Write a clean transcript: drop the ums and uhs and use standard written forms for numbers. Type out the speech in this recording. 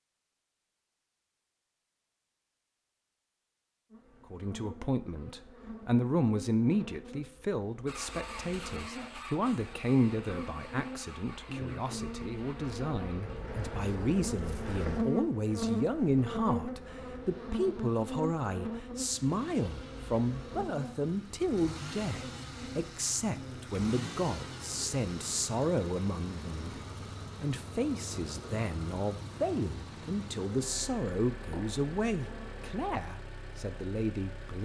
according to appointment, and the room was immediately filled with spectators, who either came thither by accident, curiosity, or design. And by reason of being always young in heart, the people of Horai smile from birth until death, except when the gods send sorrow among them, and faces then are veiled until the sorrow goes away. Claire, said the lady,